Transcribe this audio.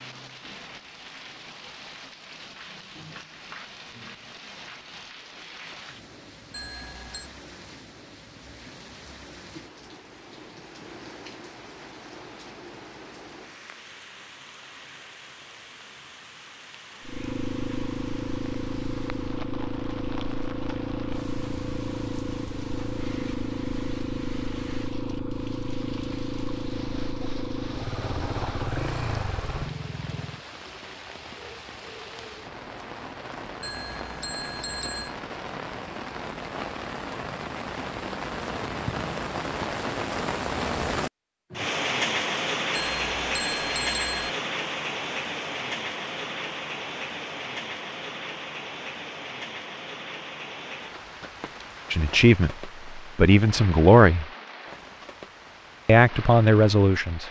An achievement, but even some glory. They act upon their resolutions.